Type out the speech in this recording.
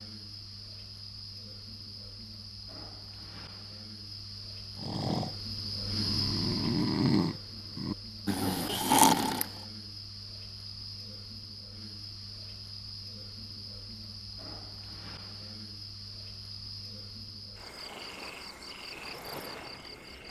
(no speech)